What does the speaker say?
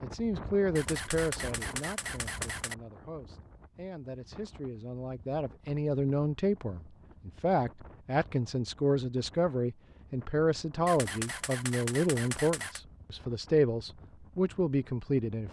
It seems clear that this parasite is not transferred from another host, and that its history is unlike that of any other known tapeworm. In fact, Atkinson scores a discovery in parasitology of no little importance for the stables, which will be completed in a